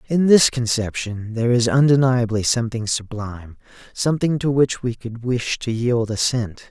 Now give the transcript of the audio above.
In this conception there is undeniably something sublime, something to which we could wish to yield assent.